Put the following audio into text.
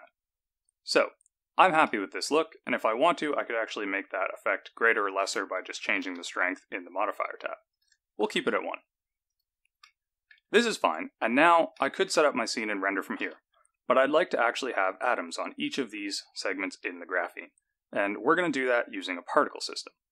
So, I'm happy with this look, and if I want to, I could actually make that effect greater or lesser by just changing the strength in the modifier tab. We'll keep it at 1. This is fine, and now I could set up my scene and render from here, but I'd like to actually have atoms on each of these segments in the graphene, and we're going to do that using a particle system.